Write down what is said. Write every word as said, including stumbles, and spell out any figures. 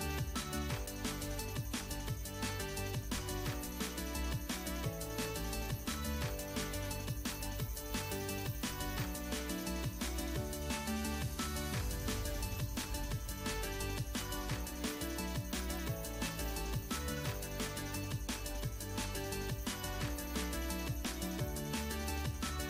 (no speech)